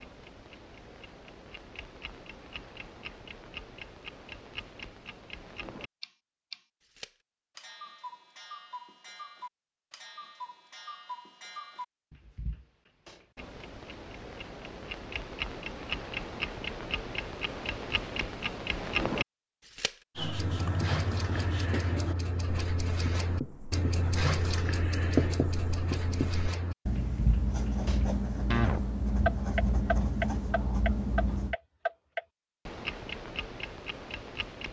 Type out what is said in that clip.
(no speech)